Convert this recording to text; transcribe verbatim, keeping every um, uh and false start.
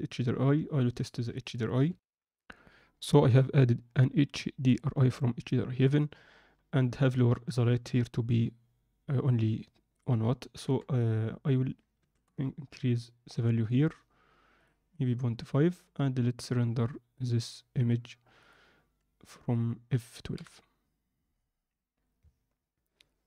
H D R I. I will test the H D R I. So I have added an H D R I from H D R I Heaven and have lowered the light here to be uh, only one watt. So uh, I will increase the value here, maybe zero point five, and let's render this image from F twelve.